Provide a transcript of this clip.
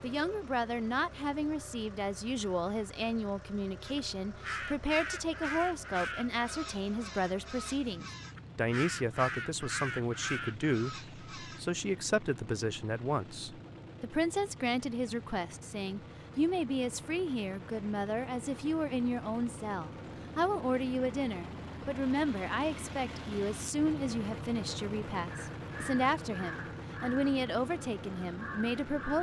The younger brother, not having received as usual his annual communication, prepared to take a horoscope and ascertain his brother's proceedings. Dionysia thought that this was something which she could do, so she accepted the position at once. The princess granted his request, saying, "You may be as free here, good mother, as if you were in your own cell. I will order you a dinner, but remember, I expect you as soon as you have finished your repast. Send after him," and when he had overtaken him, made a proposal.